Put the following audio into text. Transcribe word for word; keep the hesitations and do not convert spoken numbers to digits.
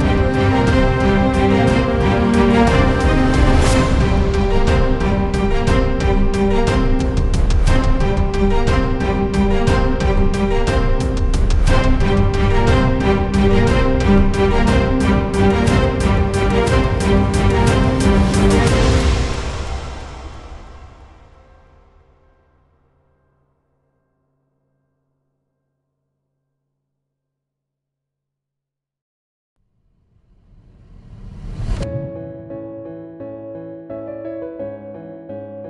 (no speech)